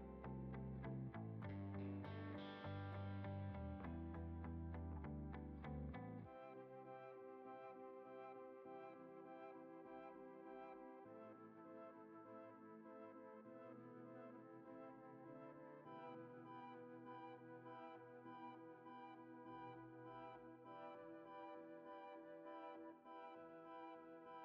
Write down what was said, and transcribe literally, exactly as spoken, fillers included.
(no speech)